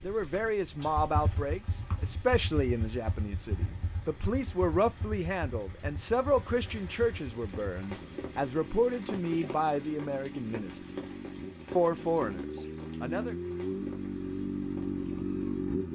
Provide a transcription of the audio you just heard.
There were various mob outbreaks, especially in the Japanese cities. The police were roughly handled, and several Christian churches were burned, as reported to me by the American minister. 4 foreigners. Another